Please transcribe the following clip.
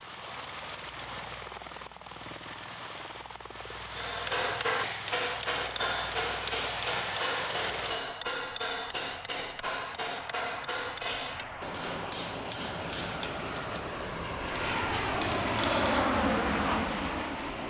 (no speech)